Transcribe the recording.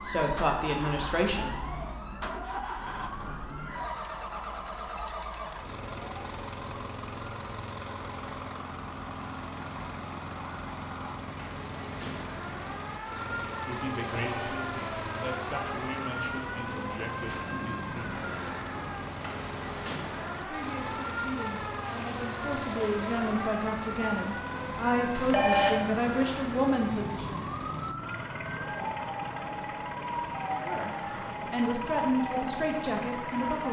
So thought the administration. It is a great that such women should be subjected to this treatment. I have been forcibly examined by Dr. Gannon. I protesting that I wished a woman physician. And was threatened with a straitjacket and a buckle.